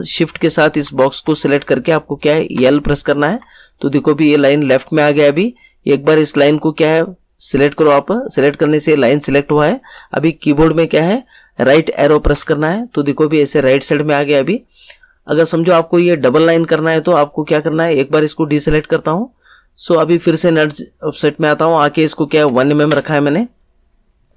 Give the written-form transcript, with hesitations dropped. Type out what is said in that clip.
Shift के साथ इस बॉक्स को सिलेक्ट करके आपको क्या है L प्रेस करना है। तो देखो भी ये लाइन लेफ्ट में आ गया। अभी एक बार इस लाइन को क्या है सिलेक्ट करो आप, सिलेक्ट करने से लाइन सिलेक्ट हुआ है। अभी कीबोर्ड में क्या है राइट एरो प्रेस करना है। तो देखो भी ऐसे राइट साइड में आ गया। अभी अगर समझो आपको ये डबल लाइन करना है तो आपको क्या करना है, एक बार इसको डिसेलेक्ट करता हूँ। सो अभी फिर से नर्ज ऑफसेट में आता हूँ, आके इसको क्या है 1 mm रखा है मैंने।